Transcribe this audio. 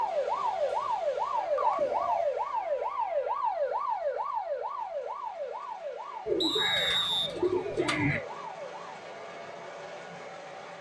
(no speech)